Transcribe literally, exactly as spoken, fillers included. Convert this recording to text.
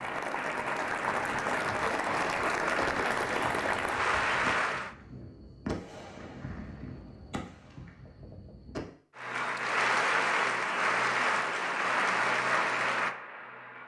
(no speech)